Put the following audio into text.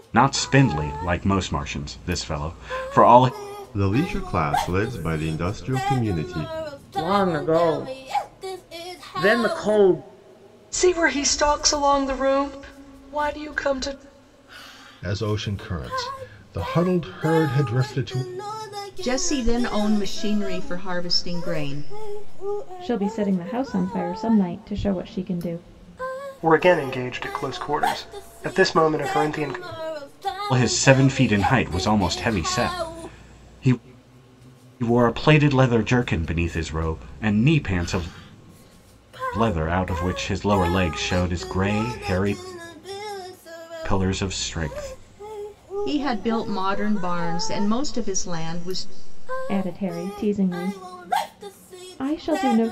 Not spindly, like most Martians, this fellow. For all... The leisure class lives by the industrial community. Long ago. Then the cold... See where he stalks along the room? Why do you come to... As ocean currents, the huddled herd had drifted to... Jessie then owned machinery for harvesting grain. She'll be setting the house on fire some night to show what she can do. We're again engaged at close quarters. At this moment, a Corinthian... His 7 feet in height was almost heavy-set. He wore a plated leather jerkin beneath his robe, and knee pants of leather out of which his lower legs showed as gray, hairy pillars of strength. He had built modern barns, and most of his land was... added Harry, teasingly. I shall do no